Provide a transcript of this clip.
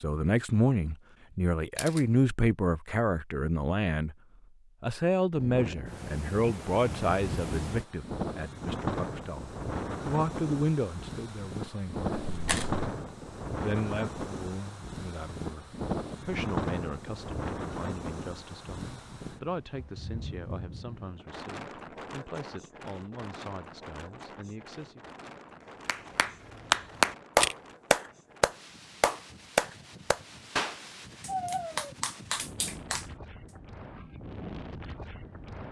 So the next morning, nearly every newspaper of character in the land assailed the measure and hurled broadsides of his victim at Mr. Buckstone, who walked to the window and stood there whistling, then left the room without a word. Professional men are accustomed to complain of injustice to them, but I take the censure I have sometimes received and place it on one side of the scales and the excessive...